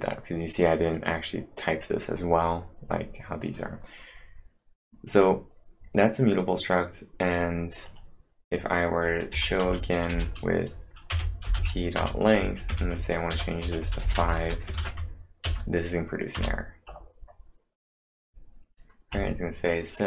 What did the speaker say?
because you see I didn't actually type this as well, like how these are. So that's a mutable struct, and if I were to show again with p.length, and let's say I want to change this to 5, this is going to produce an error. Alright, it's going to say